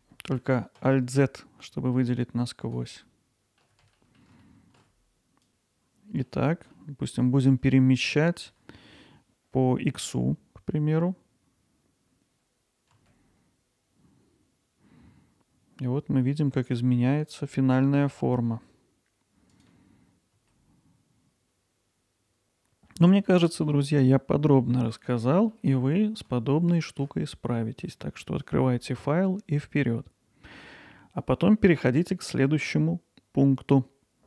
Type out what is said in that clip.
Только Alt-Z, чтобы выделить насквозь. Итак, допустим, будем перемещать по X, к примеру. И вот мы видим, как изменяется финальная форма. Но мне кажется, друзья, я подробно рассказал, и вы с подобной штукой справитесь. Так что открывайте файл и вперед. А потом переходите к следующему пункту.